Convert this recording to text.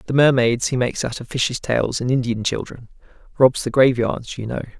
The mermaids he makes out of fishes' tails and Indian children. Robs the graveyards, you know.